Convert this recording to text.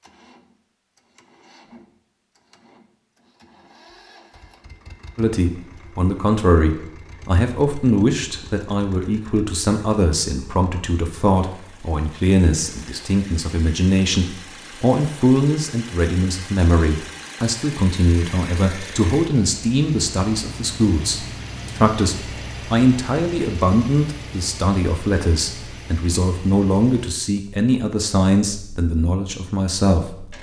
On the contrary, I have often wished that I were equal to some others in promptitude of thought, or in clearness and distinctness of imagination, or in fullness and readiness of memory. I still continued, however, to hold in esteem the studies of the schools. In practice, I entirely abandoned the study of letters, and resolved no longer to seek any other science than the knowledge of myself.